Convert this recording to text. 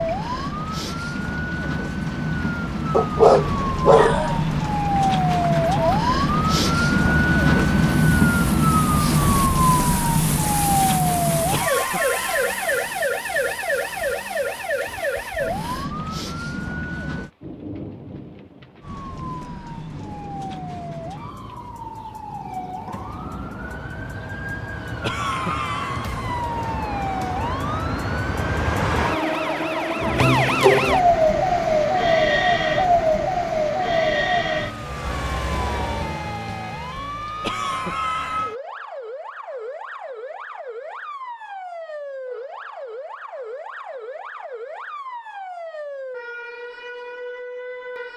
(no speech)